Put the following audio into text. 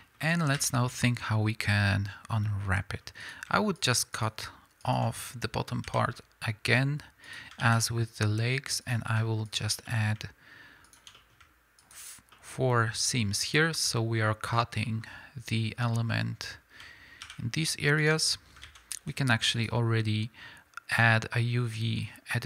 And let's now think how we can unwrap it. I would just cut off the bottom part again as with the legs, and I will just add 4 seams here. So we are cutting the element in these areas. We can actually already add a UV